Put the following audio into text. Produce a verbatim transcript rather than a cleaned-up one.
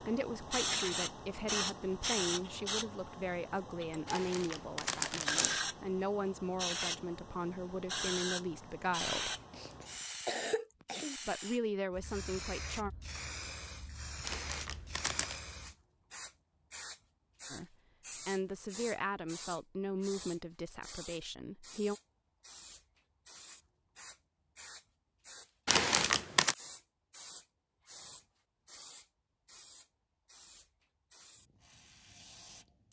And it was quite true that if Hetty had been plain, she would have looked very ugly and unamiable at that moment, and no one's moral judgment upon her would have been in the least beguiled. But really there was something quite charming. And the severe Adam felt no movement of disapprobation. He